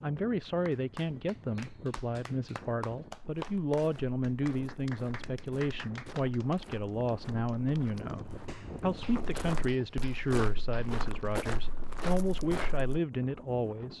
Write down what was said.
"I'm very sorry they can't get them," replied Mrs. Bardolph, "but if you law gentlemen do these things on speculation, why, you must get a loss now and then, you know." "How sweet the country is, to be sure," sighed Mrs. Rogers. "I almost wish I lived in it always."